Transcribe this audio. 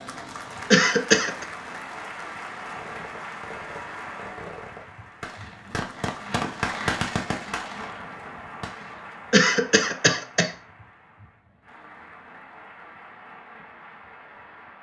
(no speech)